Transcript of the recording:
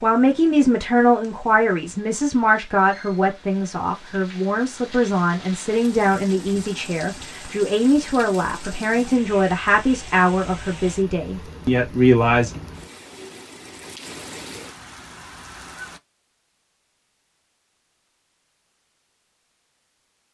While making these maternal inquiries, Mrs. March got her wet things off, her warm slippers on, and sitting down in the easy chair, drew Amy to her lap, preparing to enjoy the happiest hour of her busy day. Yet realized